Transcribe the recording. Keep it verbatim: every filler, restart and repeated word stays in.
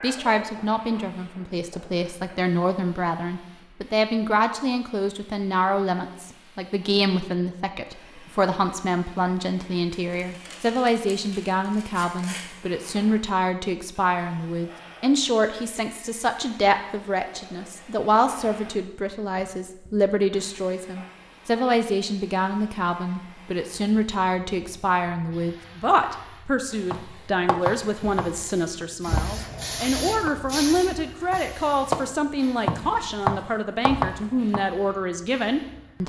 These tribes have not been driven from place to place like their northern brethren, but they have been gradually enclosed within narrow limits, like the game within the thicket, before the huntsmen plunge into the interior. Civilization began in the cabin, but it soon retired to expire in the woods. In short, he sinks to such a depth of wretchedness that while servitude brutalizes, liberty destroys him. Civilization began in the cabin, but it soon retired to expire in the woods. But, pursued Danglars with one of his sinister smiles, an order for unlimited credit calls for something like caution on the part of the banker to whom that order is given.